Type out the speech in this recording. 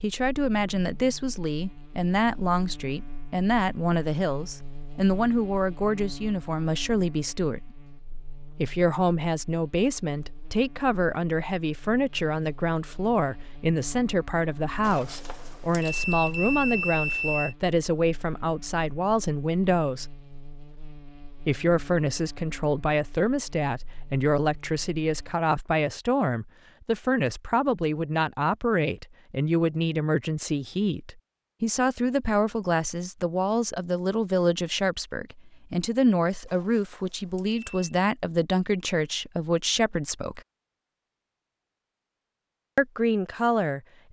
He tried to imagine that this was Lee, and that Longstreet, and that one of the Hills, and the one who wore a gorgeous uniform must surely be Stuart. If your home has no basement, take cover under heavy furniture on the ground floor in the center part of the house, or in a small room on the ground floor that is away from outside walls and windows. If your furnace is controlled by a thermostat and your electricity is cut off by a storm, the furnace probably would not operate, and you would need emergency heat. He saw through the powerful glasses the walls of the little village of Sharpsburg, and to the north a roof which he believed was that of the Dunkard church of which Shepard spoke. Dark green color,